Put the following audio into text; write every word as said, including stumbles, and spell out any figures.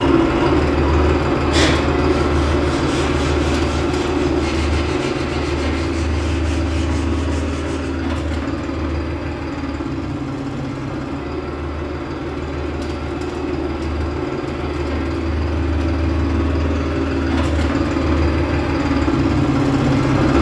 (no speech)